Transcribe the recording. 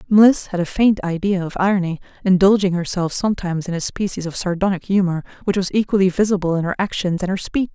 Mliss had a faint idea of irony, indulging herself sometimes in a species of sardonic humor, which was equally visible in her actions and her speech.